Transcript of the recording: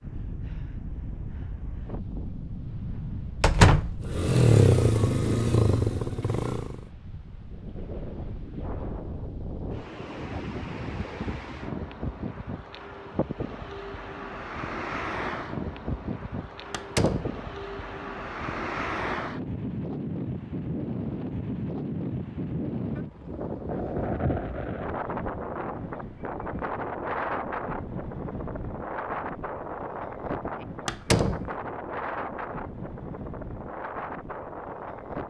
(no speech)